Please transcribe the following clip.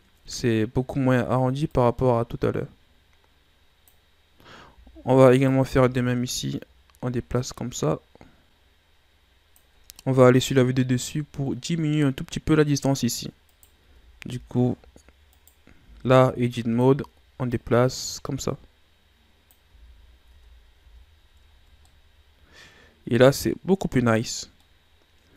C'est beaucoup moins arrondi par rapport à tout à l'heure. On va également faire des mêmes ici. On déplace comme ça. On va aller sur la vue de dessus pour diminuer un tout petit peu la distance ici. Du coup, là, Edit Mode, on déplace comme ça. Et là, c'est beaucoup plus nice.